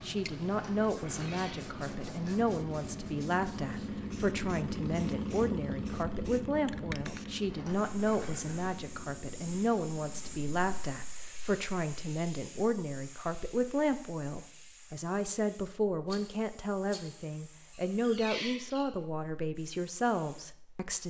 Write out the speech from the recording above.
She did not know it was a magic carpet, and no one wants to be laughed at for trying to mend an ordinary carpet with lamp oil. She did not know it was a magic carpet, and no one wants to be laughed at for trying to mend an ordinary carpet with lamp oil. As I said before, one can't tell everything, and no doubt you saw the water babies yourselves. Next